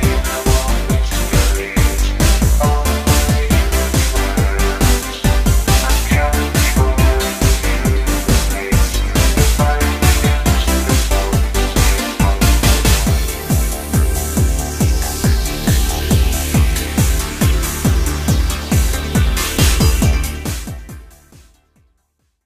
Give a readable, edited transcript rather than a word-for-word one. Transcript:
(no speech)